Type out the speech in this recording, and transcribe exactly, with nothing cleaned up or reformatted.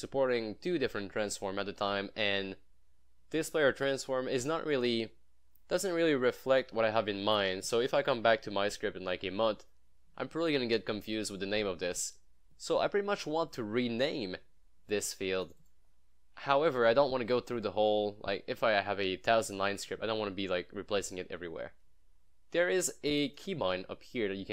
supporting two different transform at a time, and this player transform is not really doesn't really reflect what I have in mind. So if I come back to my script in like a month, I'm probably gonna get confused with the name of this. So I pretty much want to rename this field. However, I don't want to go through the whole, like if I have a thousand line script, I don't want to be like replacing it everywhere. There is a keybind up here that you can